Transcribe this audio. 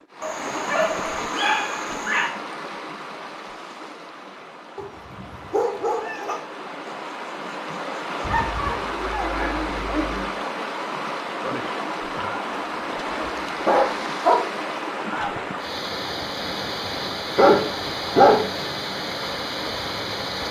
(no speech)